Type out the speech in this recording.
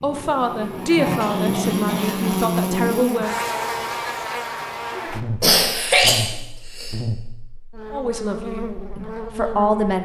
"Oh, Father, dear Father," said Maggie, who thought that terrible word. "Always love you." For all the men